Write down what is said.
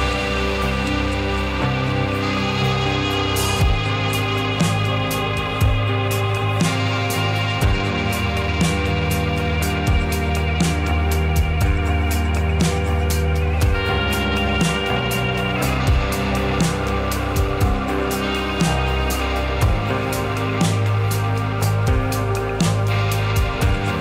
(no speech)